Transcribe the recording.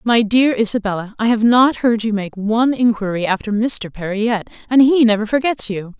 My dear Isabella, I have not heard you make one inquiry after Mr. Perry yet, and he never forgets you.